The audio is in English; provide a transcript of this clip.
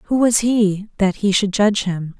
Who was he that he should judge him?